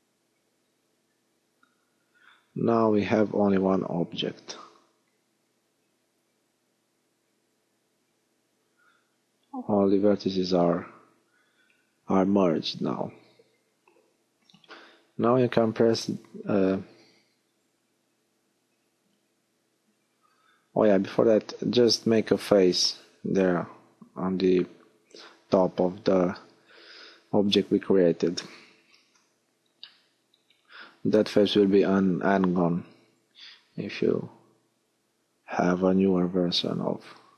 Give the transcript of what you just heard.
Now we have only one object. All the vertices are merged now. Now you can press oh yeah, before that, just make a face there on the top of the object we created. That face will be ungone if you have a newer version of